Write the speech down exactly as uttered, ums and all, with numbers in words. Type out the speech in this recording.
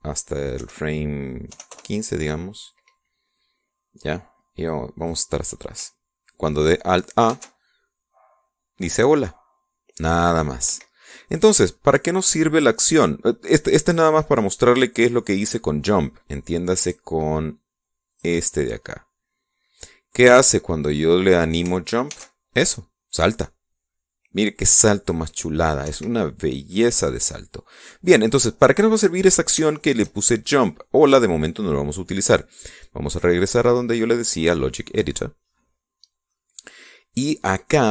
hasta el frame quince, digamos. Ya, y vamos a estar hasta atrás. Cuando dé Alt A, dice hola. Nada más. Entonces, ¿para qué nos sirve la acción? Este, este es nada más para mostrarle qué es lo que hice con jump. Entiéndase con este de acá. ¿Qué hace cuando yo le animo jump? Eso, salta. Mire qué salto más chulada. Es una belleza de salto. Bien, entonces, ¿para qué nos va a servir esa acción que le puse jump? Hola, de momento no lo vamos a utilizar. Vamos a regresar a donde yo le decía Logic Editor. Y acá